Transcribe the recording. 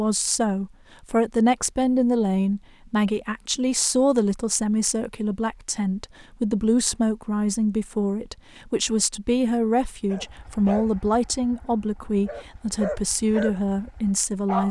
was so, for at the next bend in the lane, Maggie actually saw the little semicircular black tent with the blue smoke rising before it, which was to be her refuge from all the blighting obloquy that had pursued her in civilized